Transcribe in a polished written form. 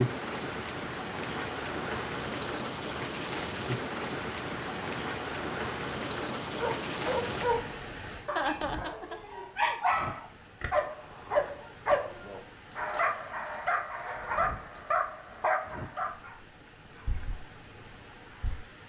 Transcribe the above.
(no speech)